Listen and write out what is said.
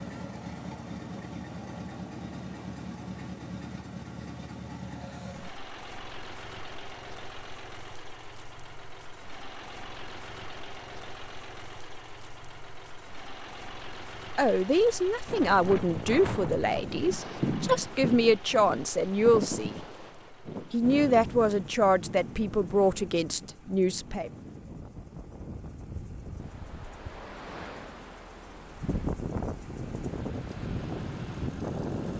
Oh, there's nothing I wouldn't do for the ladies. Just give me a chance and you'll see. He knew that was a charge that people brought against newspapers.